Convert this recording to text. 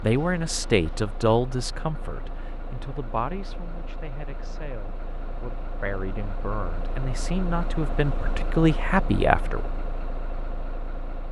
They were in a state of dull discomfort until the bodies from which they had exhaled were buried and burned, and they seemed not to have been particularly happy afterward.